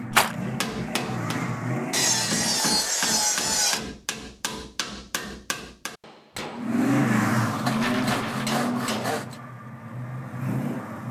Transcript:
(no speech)